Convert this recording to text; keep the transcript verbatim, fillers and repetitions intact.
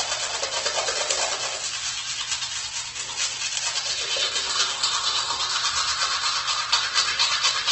(no speech)